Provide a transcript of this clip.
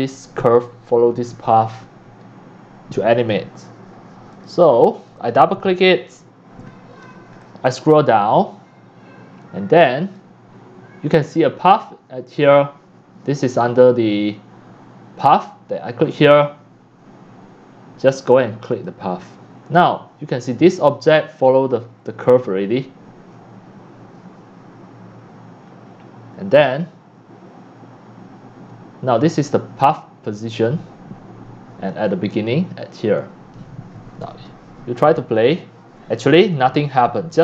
this curve follow this path to animate. So I double click it, I scroll down, and then you can see a path at here. This is under the path that I click here. Just go and click the path. Now you can see this object follow the curve already. And then now this is the path position, and at the beginning at here. Now you try to play, actually nothing happened.